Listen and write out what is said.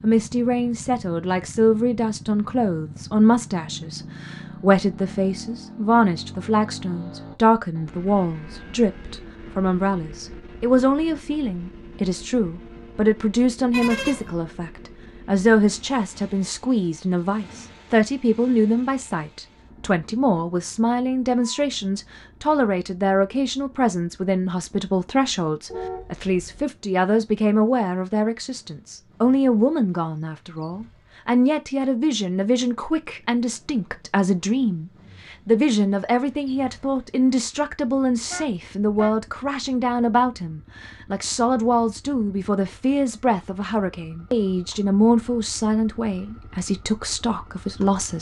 A misty rain settled like silvery dust on clothes, on mustaches, wetted the faces, varnished the flagstones, darkened the walls, dripped from umbrellas. It was only a feeling, it is true, but it produced on him a physical effect, as though his chest had been squeezed in a vice. 30 people knew them by sight. 20 more, with smiling demonstrations, tolerated their occasional presence within hospitable thresholds. At least 50 others became aware of their existence. Only a woman gone, after all. And yet he had a vision quick and distinct as a dream. The vision of everything he had thought indestructible and safe in the world crashing down about him, like solid walls do before the fierce breath of a hurricane, aged in a mournful, silent way as he took stock of his losses.